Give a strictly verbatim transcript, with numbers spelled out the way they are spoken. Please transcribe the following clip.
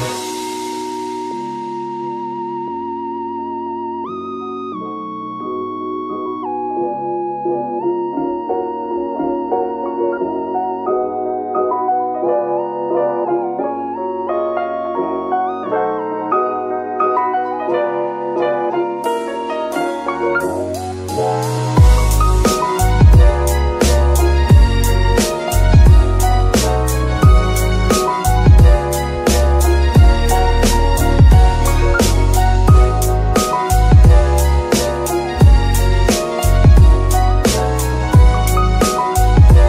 (no speech)